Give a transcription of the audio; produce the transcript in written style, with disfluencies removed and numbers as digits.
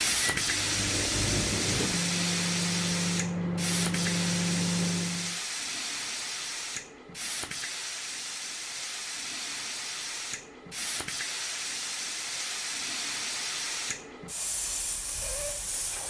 (no speech)